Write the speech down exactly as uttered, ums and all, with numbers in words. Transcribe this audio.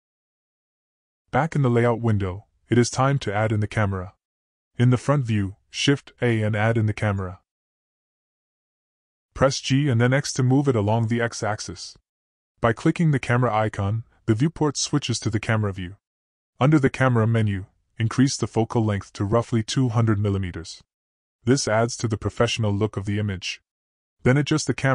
Back in the layout window, it is time to add in the camera. In the front view, Shift A and add in the camera. Press G and then X to move it along the X-axis. By clicking the camera icon, the viewport switches to the camera view. Under the camera menu, increase the focal length to roughly two hundred millimeters. This adds to the professional look of the image. Then adjust the camera